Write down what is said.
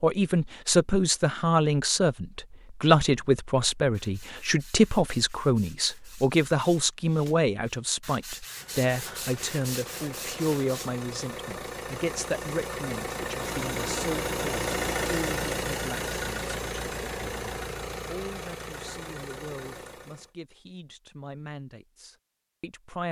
or even suppose the hireling servant, glutted with prosperity, should tip off his cronies, or give the whole scheme away out of spite, there I turn the full fury of my resentment against that recreant which has been the sole cause of all the black things which I have done. All that you see in the world must give heed to my mandates. Great prior